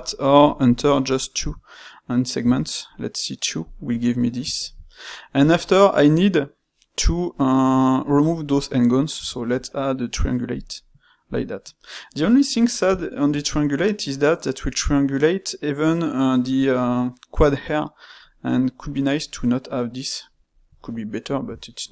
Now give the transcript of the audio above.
or enter just 2 and segments. Let's see, 2 will give me this. And after I need to remove those n-gons, so let's add a triangulate like that. The only thing sad on the triangulate is that will triangulate even the quad hair, and could be nice to not have this. Could be better, but it's